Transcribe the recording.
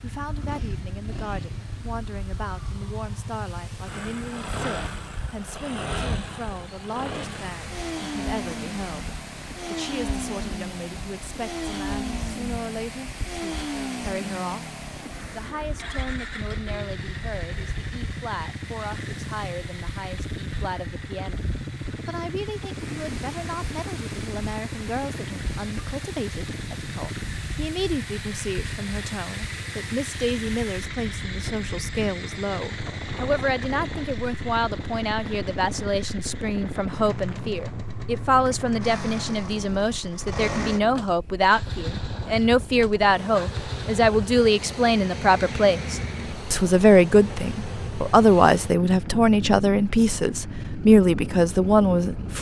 We found her that evening in the garden, wandering about in the warm starlight like an Indian silk, and swinging to and fro the largest fan you could ever beheld. But she is the sort of young lady who expects a man, sooner or later, to carry her off. The highest tone that can ordinarily be heard is the E-flat, 4 octaves higher than the highest E-flat of the piano. But I really think you had better not meddle with little American girls that are uncultivated, let's call it. He immediately perceived from her tone that Miss Daisy Miller's place in the social scale was low. However, I do not think it worthwhile to point out here the vacillations springing from hope and fear. It follows from the definition of these emotions that there can be no hope without fear, and no fear without hope, as I will duly explain in the proper place. This was a very good thing, for otherwise they would have torn each other in pieces, merely because the one was